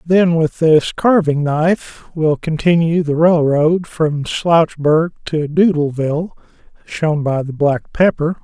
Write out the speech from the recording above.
Then with this carving knife, we'll continue the railroad from Slouchburg to Doodleville, shown by the black pepper.